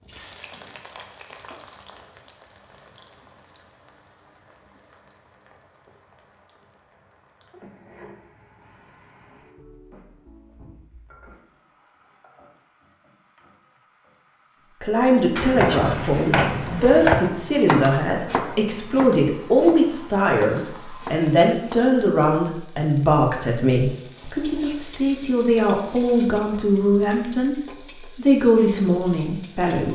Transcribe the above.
Climbed the telegraph pole, burst its cylinder head, exploded all its tires, and then turned around and barked at me. "Could you not stay till they are all gone to Roehampton?" "They go this morning," bellowed